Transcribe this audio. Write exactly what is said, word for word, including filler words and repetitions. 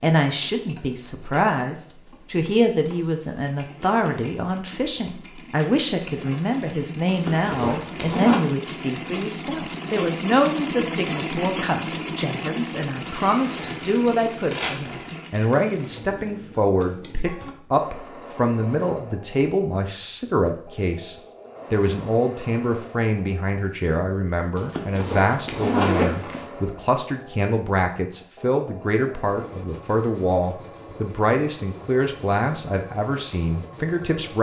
and I shouldn't be surprised to hear that he was an authority on fishing. I wish I could remember his name now, and then you would see for yourself. There was no resisting the poor cuss, Jenkins, and I promised to do what I could for him. And Reagan, stepping forward, picked up from the middle of the table my cigarette case. There was an old tambour frame behind her chair, I remember, and a vast open mirror with clustered candle brackets filled the greater part of the further wall, the brightest and clearest glass I've ever seen. Fingertips